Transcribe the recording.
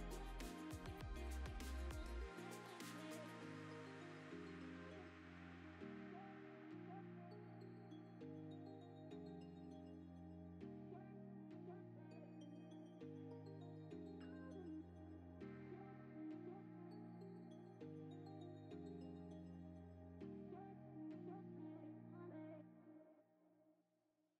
(no speech)